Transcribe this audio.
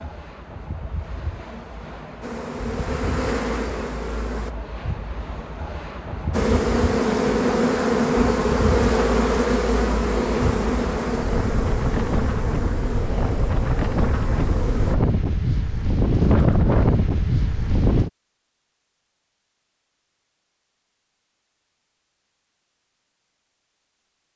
(no speech)